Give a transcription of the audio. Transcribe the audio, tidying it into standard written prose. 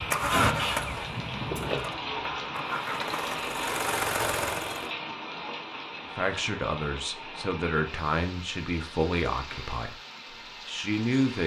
Fractured others so that her time should be fully occupied. She knew that